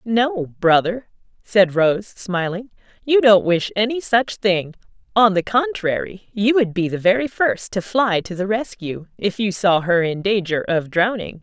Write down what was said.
"No, brother," said Rose, smiling. "You don't wish any such thing. On the contrary, you would be the very first to fly to the rescue if you saw her in danger of drowning."